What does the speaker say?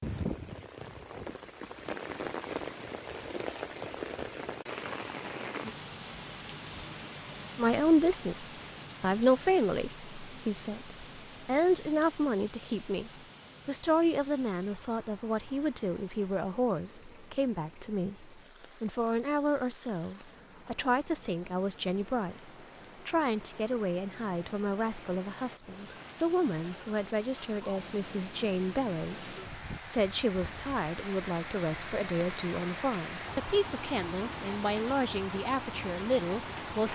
"My own business. I've no family," he said, "and enough money to keep me." The story of the man who thought of what he would do if he were a horse came back to me, and for an hour or so I tried to think I was Jennie Brice, trying to get away and hide from a rascal of a husband. The woman, who had registered as Mrs. Jane Bellows, said she was tired and would like to rest for a day or two on the farm. The piece of candle, in by enlarging the aperture a little, was